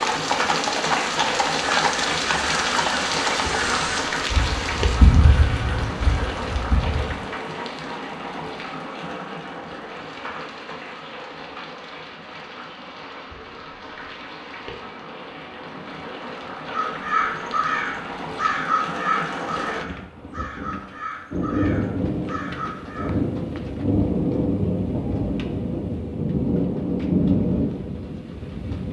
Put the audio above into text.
(no speech)